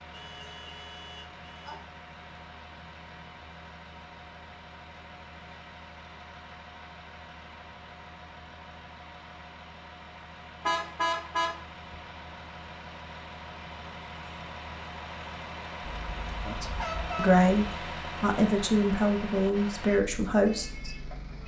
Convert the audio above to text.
Grey, our hitherto impalpable spiritual hosts,